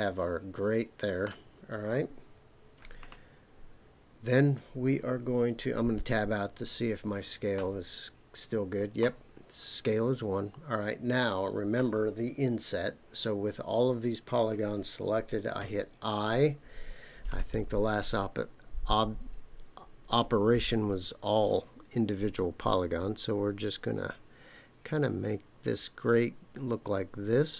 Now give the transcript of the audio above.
have our grate there. All right. Then we are going to, I'm going to tab out to see if my scale is still good. Yep, scale is 1. All right, now remember the inset. So with all of these polygons selected, I hit I. I think the last operation was all individual polygons. So we're just going to kind of make this grate look like this.